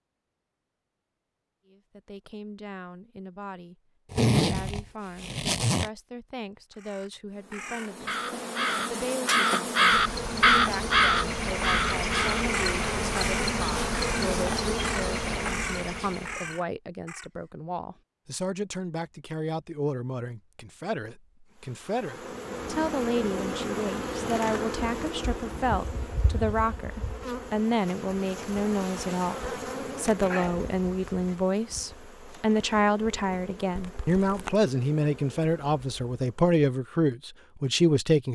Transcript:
that they came down in a body to the Abbey farm to express their thanks to those who had befriended them. The Bailey came back to them they had some news discovered the spot where their 3 caravans made a hummock of white against a broken wall. The sergeant turned back to carry out the order, muttering, "Confederate? Confederate." "Tell the lady when she wakes that I will tack a strip of felt to the rocker, and then it will make no noise at all," said the low and wheedling voice, and the child retired again. Near Mount Pleasant, he met a Confederate officer with a party of recruits, which she was taking